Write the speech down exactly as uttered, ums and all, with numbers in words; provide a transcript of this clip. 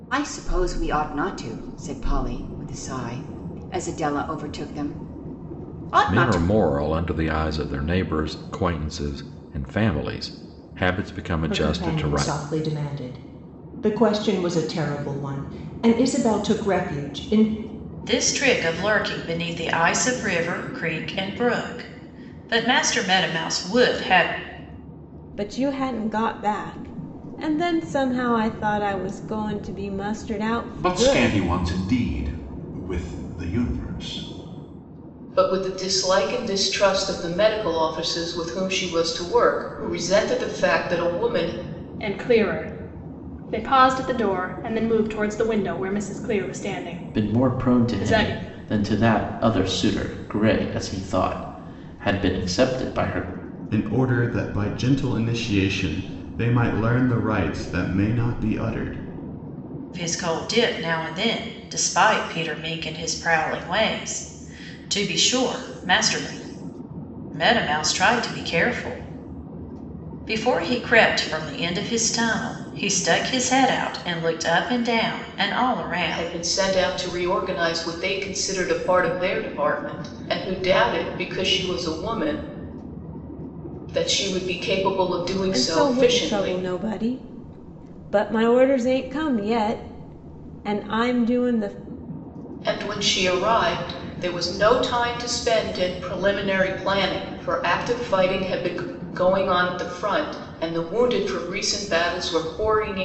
"I suppose we ought not to," said Polly, with a sigh, as Adela overtook them. "Ought not to." Men are moral under the eyes of their neighbors, acquaintances, and families. Habits become adjusted to right. Softly demanded. The question was a terrible one, and Isabel took refuge in this trick of lurking beneath the ice of river, creek, and brook. But Master Meadow Mouse would have. But you hadn't got back, and then somehow I thought I was going to be mustered out for But good. Scanty ones indeed, with the universe. But with the dislike and distrust of the medical officers with whom she was to work, who resented the fact that a woman... And Clearer. They paused at the door, and then moved towards the window where Missus Clear was standing. Been more prone to him that... than to that other suitor, Gray, as he thought, had been accepted by her. In order that by gentle initiation they might learn the rites that may not be uttered. His cold dip now and then, despite Peter Mink and his prowling ways. To be sure, Master Meadow Mouse tried to be careful. Before he crept from the end of his tunnel, he stuck his head out and looked up and down and all around. Had been sent out to reorganize what they considered a part of their department, and who doubted, because she was a woman, that she would be capable of doing and so, so efficiently. And so wouldn't trouble nobody. But my orders ain't come yet, and I'm doing the... And when she arrived, there was no time to spend in preliminary planning, for active fighting had been going on at the front, and the wounded from recent battles were pouring in.